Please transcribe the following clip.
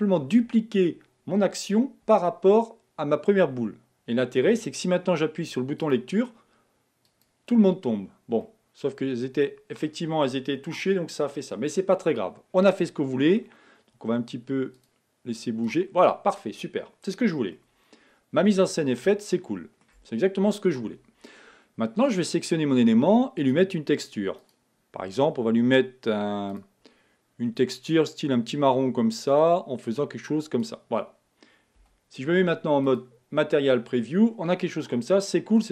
simplement dupliquer mon action par rapport à ma première boule. Et l'intérêt, c'est que si maintenant j'appuie sur le bouton lecture, tout le monde tombe. Bon, sauf que elles étaient touchées, donc ça a fait ça. Mais c'est pas très grave. On a fait ce que vous voulez. Donc on va un petit peu laisser bouger. Voilà, parfait, super. C'est ce que je voulais. Ma mise en scène est faite, c'est cool. C'est exactement ce que je voulais. Maintenant, je vais sélectionner mon élément et lui mettre une texture. Par exemple, on va lui mettre une texture style un petit marron comme ça, en faisant quelque chose comme ça. Voilà. Si je me mets maintenant en mode Material Preview, on a quelque chose comme ça. C'est cool.